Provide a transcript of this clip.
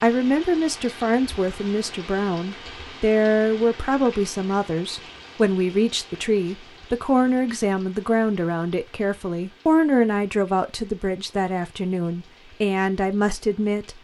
I remember Mr. Farnsworth and Mr. Brown. There were probably some others. When we reached the tree, the coroner examined the ground around it carefully. The coroner and I drove out to the bridge that afternoon, and I must admit